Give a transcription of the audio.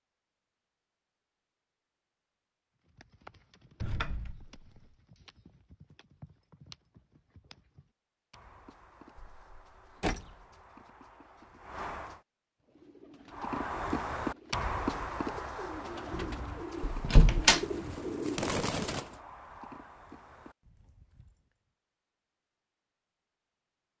(no speech)